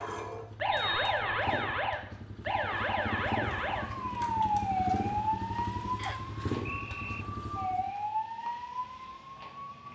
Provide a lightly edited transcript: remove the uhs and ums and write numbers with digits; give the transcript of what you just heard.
(no speech)